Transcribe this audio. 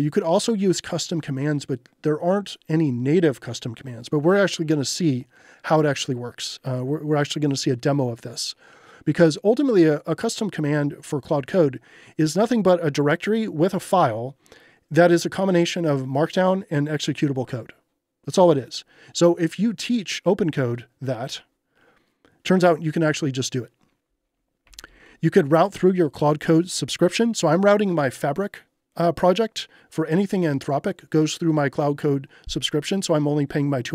You could also use custom commands, but there aren't any native custom commands. But we're actually going to see how it actually works. We're actually going to see a demo of this. Because ultimately, a custom command for Claude Code is nothing but a directory with a file that is a combination of Markdown and executable code. That's all it is. So if you teach OpenCode that, turns out you can actually just do it. You could route through your Claude Code subscription. So I'm routing my Fabric project for anything Anthropic goes through my Claude Code subscription. So I'm only paying my